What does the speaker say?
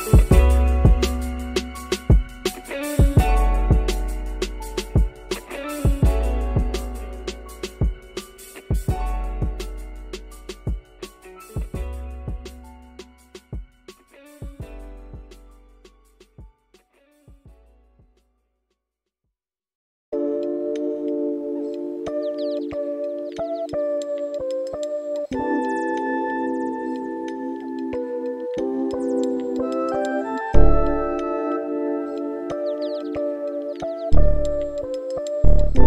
(no speech)